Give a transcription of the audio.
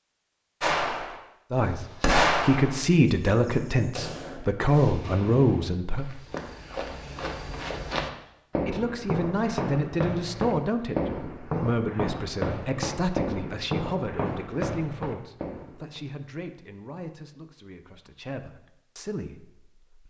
Eyes. He could see the delicate tints, the coral and rose and purple. It looks even nicer than it did in the store, don't it? Murmured Miss Priscilla, ecstatically, as she hovered over the glistening folds that she had draped in riotous luxury across the chair back. Silly.